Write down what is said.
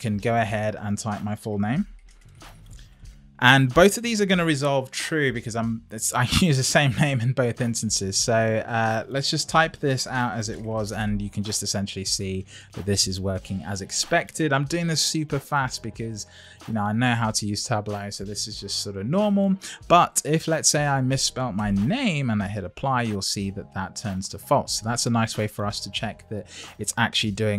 can go ahead and type my full name. And both of these are going to resolve true because I use the same name in both instances. So let's just type this out as it was, and you can just essentially see that this is working as expected. I'm doing this super fast because, you know, I know how to use Tableau, so this is just sort of normal. But if, let's say, I misspelt my name and I hit apply, you'll see that that turns to false. So that's a nice way for us to check that it's actually doing